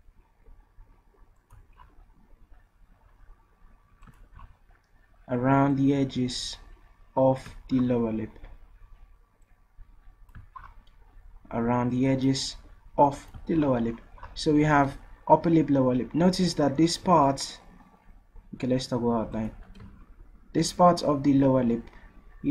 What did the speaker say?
around the edges of the lower lip, around the edges of the lower lip. So we have upper lip, lower lip. Notice that this part, okay, let's talk about outline. This part of the lower lip